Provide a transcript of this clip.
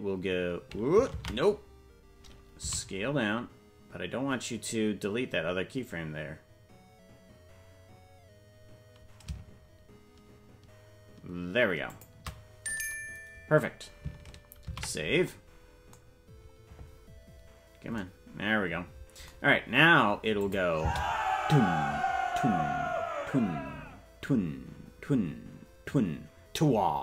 we'll go... Nope. Scale down. But I don't want you to delete that other keyframe there. There we go. Perfect. Save. Come on. There we go. Alright, now it'll go... Tun, tun, tun, tun, tun, tun, twa.